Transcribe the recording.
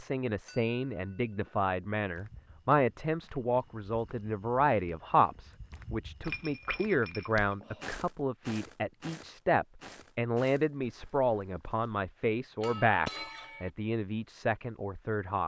progressing in a sane and dignified manner, my attempts to walk resulted in a variety of hops, which took me clear of the ground a couple of feet at each step and landed me sprawling upon my face or back at the end of each second or third hop.